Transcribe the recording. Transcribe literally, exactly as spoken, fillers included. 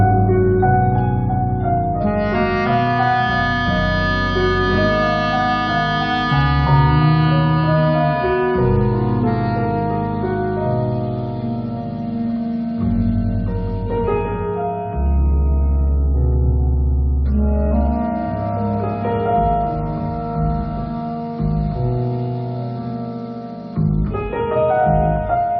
(no speech)